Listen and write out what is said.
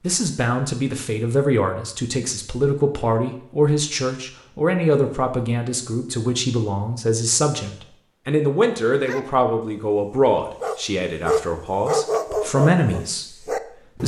This is bound to be the fate of every artist who takes his political party or his church or any other propagandist group to which he belongs as his subject. And in the winter they will probably go abroad, she added after a pause. From enemies.